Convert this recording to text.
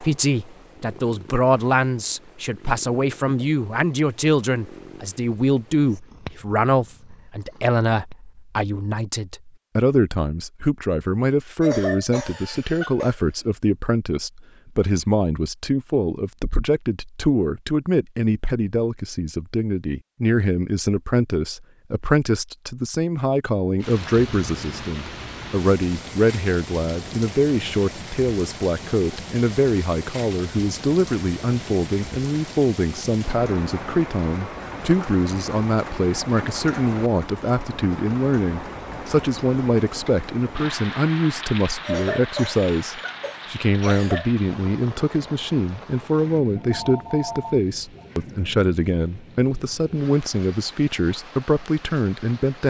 Pity that those broad lands should pass away from you and your children, as they will do if Ranulf and Eleanor are united." At other times, Hoopdriver might have further resented the satirical efforts of the apprentice, but his mind was too full of the projected tour to admit any petty delicacies of dignity. Near him is an apprentice, apprenticed to the same high calling of draper's assistant, a ruddy, red-haired lad in a very short, tailless black coat and a very high collar, who is deliberately unfolding and refolding some patterns of cretonne. 2 bruises on that place mark a certain want of aptitude in learning, such as one might expect in a person unused to muscular exercise. She came round obediently and took his machine, and for a moment they stood face to face, and shut it again, and with a sudden wincing of his features, abruptly turned and bent down